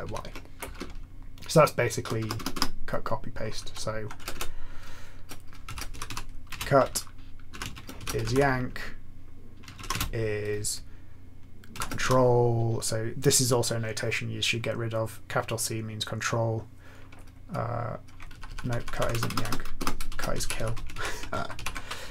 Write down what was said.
y. So that's basically cut, copy, paste. So cut is yank is control. So this is also a notation you should get rid of. Capital C means control. No, cut isn't yank. Cut is kill.